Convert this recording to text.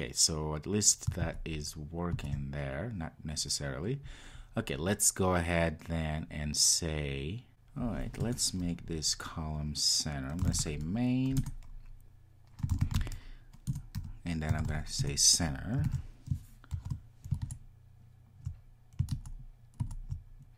Okay, so at least that is working there, not necessarily. Okay, let's go ahead then and say, all right, let's make this column center. I'm going to say main, and then I'm going to say center.